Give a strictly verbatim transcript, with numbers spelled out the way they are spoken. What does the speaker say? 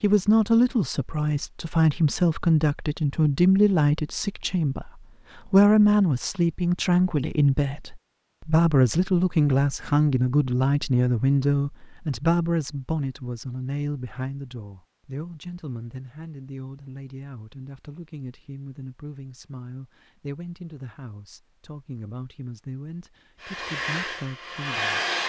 he was not a little surprised to find himself conducted into a dimly lighted sick chamber, where a man was sleeping tranquilly in bed. Barbara's little looking-glass hung in a good light near the window, and Barbara's bonnet was on a nail behind the door. The old gentleman then handed the old lady out, and after looking at him with an approving smile, they went into the house, talking about him as they went. Kit could not help reading.